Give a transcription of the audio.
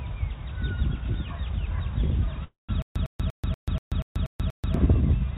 (no speech)